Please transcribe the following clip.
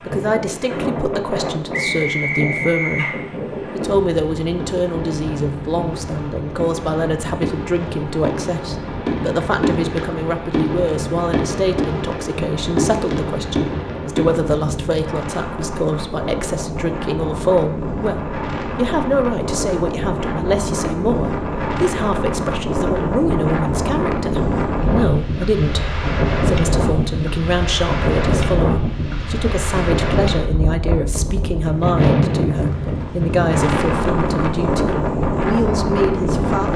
because I distinctly put the question to the surgeon of the infirmary. He told me there was an internal disease of long standing caused by Leonard's habit of drinking to excess, but the fact of his becoming rapidly worse while in a state of intoxication settled the question as to whether the last fatal attack was caused by excess of drinking or fall. Well, you have no right to say what you have done unless you say more. These half-expressions that will ruin a woman's character. No, I didn't, said Mr. Thornton, looking round sharply at his follower. She took a savage pleasure in the idea of speaking her mind to her in the guise of fulfilment of a duty. Wheels made his father